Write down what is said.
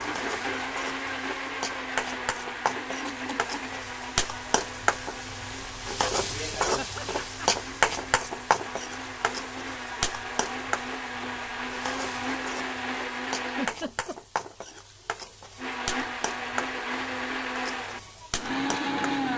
(no speech)